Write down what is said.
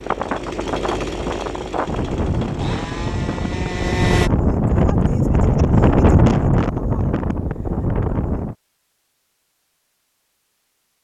(no speech)